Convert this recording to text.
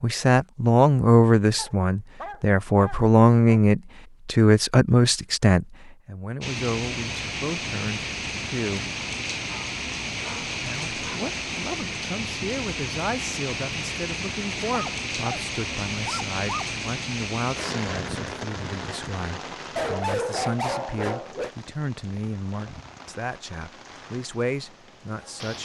We sat long over this one, therefore prolonging it to its utmost extent, and when it was over, we both turned to... Now, what lover comes here with his eyes sealed up instead of looking for him? Bob stood by my side, watching the wild scene I so fleetingly described. And as the sun disappeared, he turned to me and remarked, "It's that chap. Leastways, not such